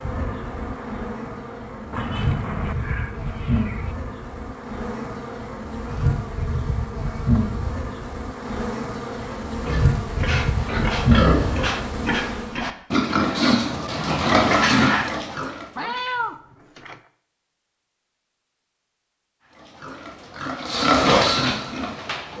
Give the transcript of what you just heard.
(no speech)